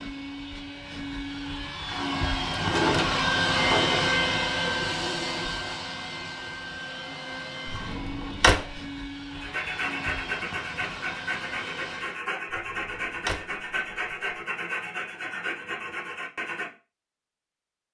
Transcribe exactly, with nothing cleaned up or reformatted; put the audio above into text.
(no speech)